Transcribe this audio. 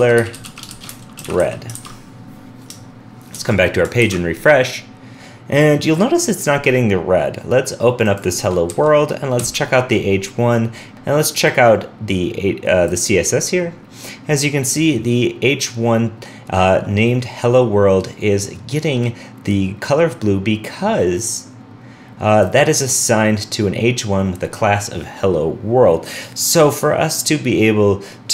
red. Let's come back to our page and refresh. And you'll notice it's not getting the red. Let's open up this hello world and let's check out the H1 and let's check out the CSS here. As you can see, the H1 named hello world is getting the color of blue because that is assigned to an H1 with the class of hello world. So for us to be able